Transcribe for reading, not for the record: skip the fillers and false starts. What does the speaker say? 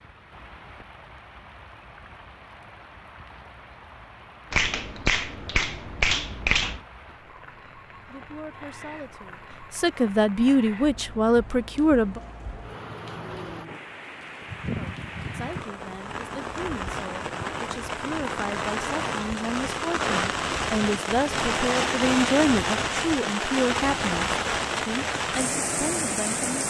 Procured her solitude, sick of that beauty which, while it procured a Psyche, then, is the human soul, which is purified by sufferings and misfortune, and is thus prepared for the enjoyment of true and pure happiness, and suspended them from the